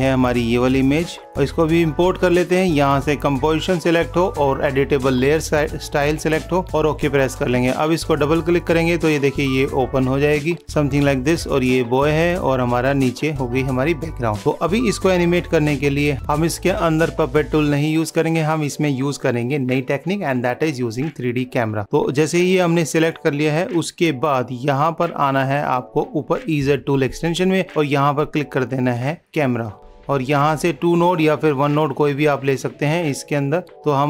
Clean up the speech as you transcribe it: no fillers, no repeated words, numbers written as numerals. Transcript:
है हमारी ये वाली इमेज और इसको भी इंपोर्ट कर लेते हैं। यहाँ से कंपोजिशन सिलेक्ट हो और एडिटेबल लेयर स्टाइल सिलेक्ट हो और ओके प्रेस कर लेंगे। अब इसको डबल क्लिक करेंगे तो ये देखिए ये ओपन हो जाएगी समथिंग लाइक दिस और ये बॉय है और हमारा नीचे हो गई हमारी बैकग्राउंड। तो अभी इसको एनिमेट करने के लिए हम इसके अंदर पपेट टूल नहीं यूज करेंगे, हम इसमें यूज करेंगे नई technique and that is using 3D camera. तो जैसे ही हमने सिलेक्ट कर लिया है उसके बाद यहाँ पर आना है आपको ऊपर EZ टूल एक्सटेंशन में और यहाँ पर क्लिक कर देना है कैमरा और यहाँ से 2 नोड या फिर 1 नोड कोई भी आप ले सकते हैं इसके अंदर। तो हम